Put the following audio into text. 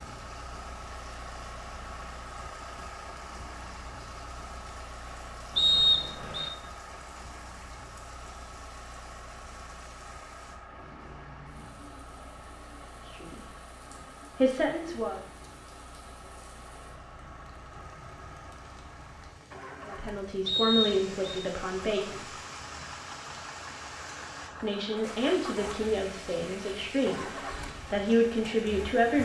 His sentence was penalties formerly inflicted upon Bacon nation and to the King of Spain is extreme, that he would contribute to every